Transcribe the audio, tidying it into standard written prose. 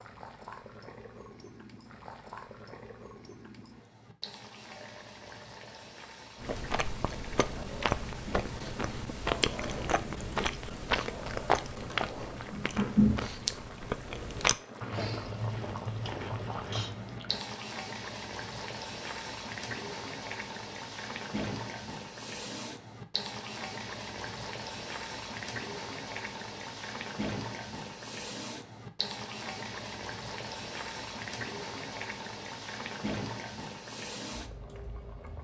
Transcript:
(no speech)